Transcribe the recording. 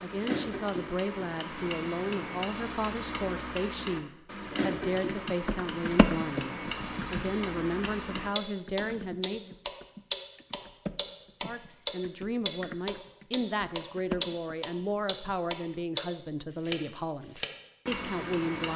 Again she saw the brave lad who, alone of all her father's court save she, had dared to face Count William's lines. Again the remembrance of how his daring had made him heart, and the dream of what might. In that is greater glory and more of power than being husband to the Lady of Holland. Face Count William's lines.